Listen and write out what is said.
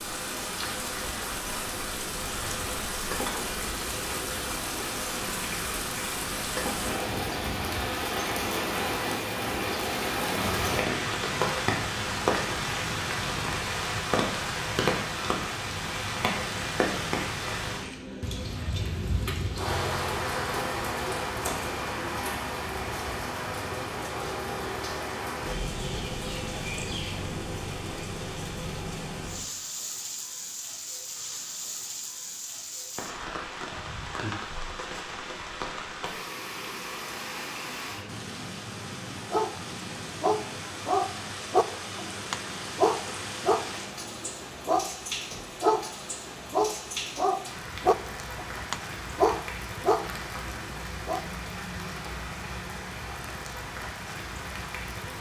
(no speech)